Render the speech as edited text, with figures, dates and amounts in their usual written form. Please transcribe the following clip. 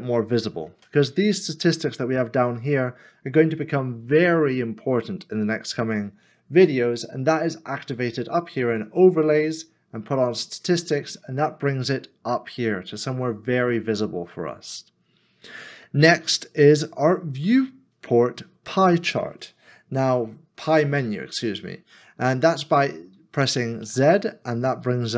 more visible, because these statistics that we have down here are going to become very important in the next coming videos, and that is activated up here in overlays and put on statistics, and that brings it up here to somewhere very visible for us. Next is our viewport pie chart. Now, pie menu, excuse me, and that's by pressing Z, and that brings